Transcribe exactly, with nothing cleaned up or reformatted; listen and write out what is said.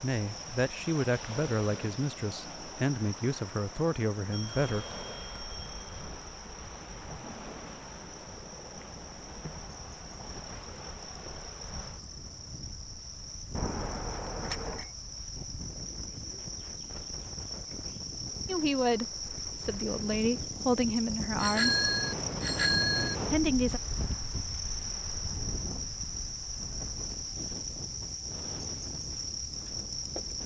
Nay, that she would act better like his mistress, and make use of her authority over him better, I knew he would, said the old lady, holding him in her arms. Tending these